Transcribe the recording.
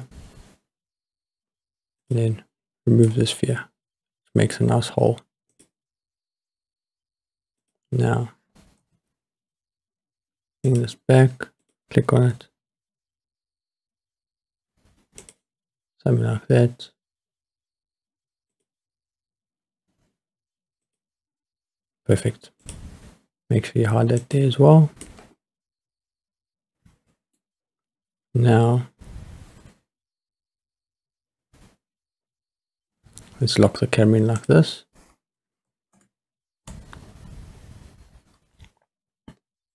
And then remove the sphere, which makes a nice hole. Now, bring this back, click on it. Something like that. Perfect. Make sure you hide that there as well. Now, let's lock the camera in like this.